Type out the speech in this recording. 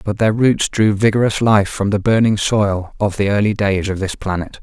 but their roots drew vigorous life from the burning soil of the early days of this planet.